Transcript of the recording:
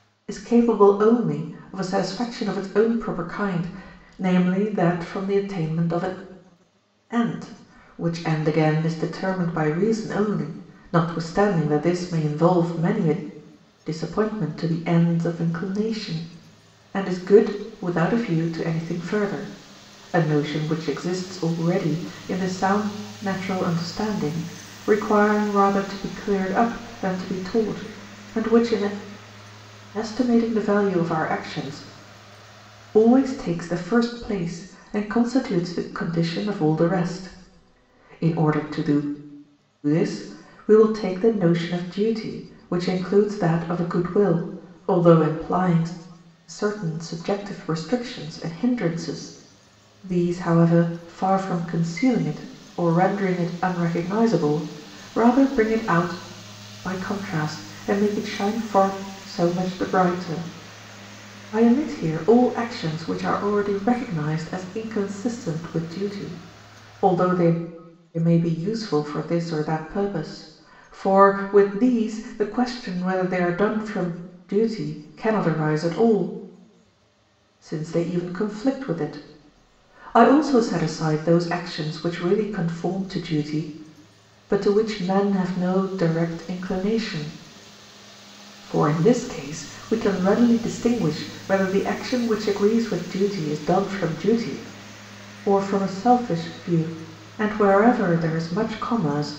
is capable only of a satisfaction of its own proper kind, namely that from the attainment of an end, which end again is determined by reason only, notwithstanding that this may involve many a disappointment to the ends of inclination, and is good without a view to anything further, a notion which exists already in the sound natural understanding, requiring rather to be cleared up than to be taught, and which in estimating the value of our actions always takes the first place and constitutes the condition of all the rest. In order to do this, we will take the notion of duty, which includes that of a good will, although implying certain subjective restrictions and hindrances. These, however, far from concealing it or rendering it unrecognizable, rather bring it out by contrast and make it shine forth so much the brighter. I omit here all actions which are already recognized as inconsistent with duty, although they may be useful for this or that purpose, for with these the question whether they are done from duty cannot arise at all, since they even conflict with it. I also set aside those actions which really conform to duty, but to which men have no direct inclination. For in this case we can readily distinguish whether the action which agrees with duty is done from duty, or from a selfish view, and wherever there is much commerce,